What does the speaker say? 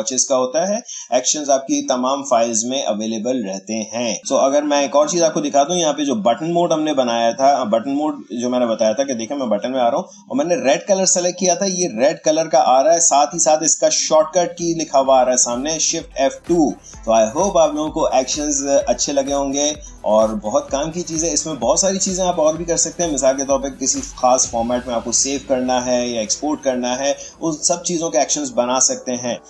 Watches का होता है, एक्शंस आपकी तमाम फाइल्स में अवेलेबल रहते हैं। सो अगर मैं एक और चीज आपको दिखा दूं, यहाँ पे जो बटन मोड हमने बनाया था, बटन मोड जो मैंने बताया था कि देखिए मैं बटन में आ रहा हूँ और मैंने रेड कलर सेलेक्ट किया था, ये रेड कलर का आ रहा है, साथ ही साथ इसका शॉर्टकट की लिखा हुआ आ रहा है सामने Shift F2। तो आई होप आप लोगों को एक्शंस अच्छे लगे होंगे और बहुत काम की चीजें, इसमें बहुत सारी चीजें आप और भी कर सकते हैं। मिसाल के तौर पे किसी खास फॉर्मेट में आपको सेव करना है या एक्सपोर्ट करना है, उन सब चीजों के एक्शंस बना सकते हैं।